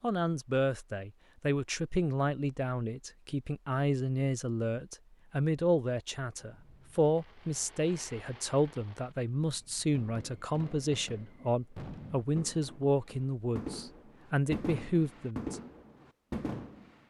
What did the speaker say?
On Anne's birthday, they were tripping lightly down it, keeping eyes and ears alert amid all their chatter, for Miss Stacy had told them that they must soon write a composition on A Winter's Walk in the Woods, and it behooved them